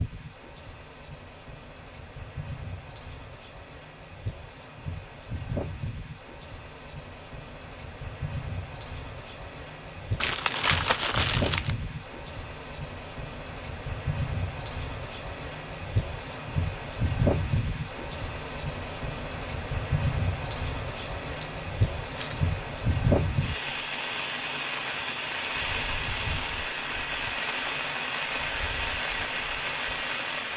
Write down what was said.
(no speech)